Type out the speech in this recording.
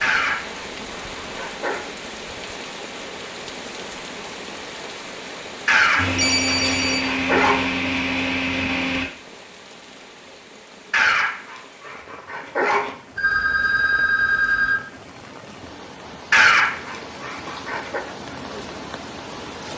(no speech)